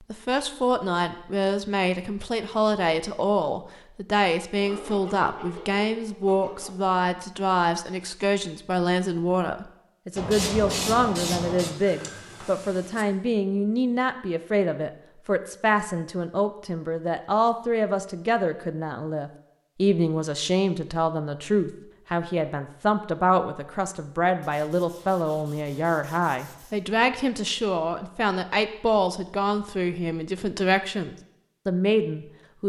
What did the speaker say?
The first fortnight was made a complete holiday to all, the days being filled up with games, walks, rides, drives, and excursions by land and water. It's a good deal stronger than it is big, but for the time being you need not be afraid of it, for it's fastened to an oak timber that all three of us together could not lift. Evening was ashamed to tell them the truth, how he had been thumped about with a crust of bread by a little fellow only a yard high. They dragged him to shore and found that 8 balls had gone through him in different directions. The maiden, who